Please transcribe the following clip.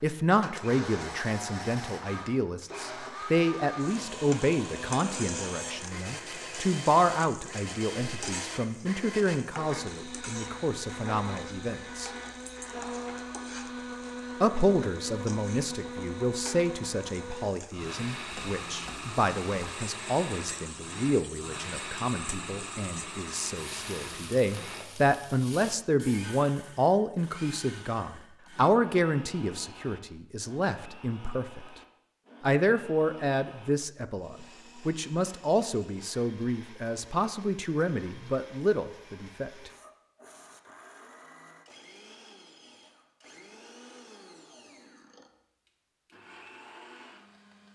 If not regular transcendental idealists, they at least obey the Kantian direction enough to bar out ideal entities from interfering causally in the course of phenomenal events. Upholders of the monistic view will say to such a polytheism, which, by the way, has always been the real religion of common people and is so still today, that unless there be one all-inclusive God, our guarantee of security is left imperfect. I therefore add this epilogue, which must also be so brief as possibly to remedy but little the defect.